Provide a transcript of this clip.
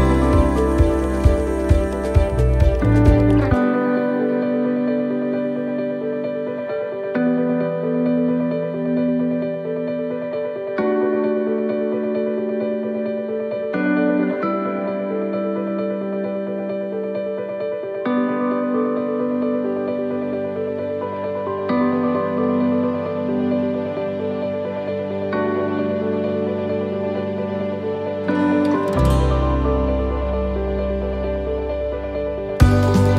(no speech)